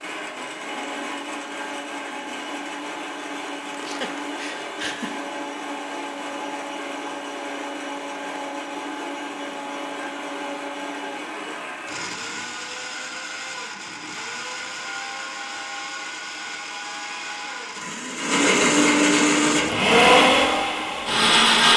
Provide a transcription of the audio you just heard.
(no speech)